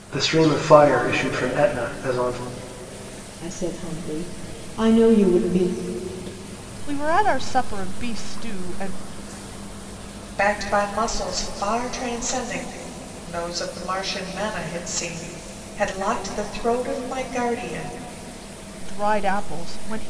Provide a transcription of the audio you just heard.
The stream of fire issued from Etna as on. I said humbly, I know you wouldn't be. We were at our supper of beef stew and... backed by muscles far transcending those of the Martian men I had seen, had locked the throat of my guardian. Dried apples, when